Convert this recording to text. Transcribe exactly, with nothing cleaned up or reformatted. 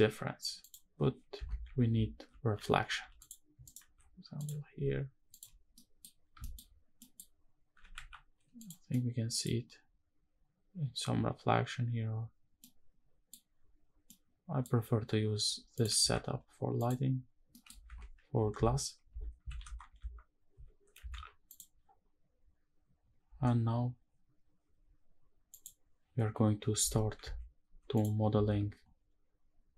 difference, but we need reflection. For example, here, I think we can see it in some reflection here. I prefer to use this setup for lighting, for glass. And now we are going to start to modeling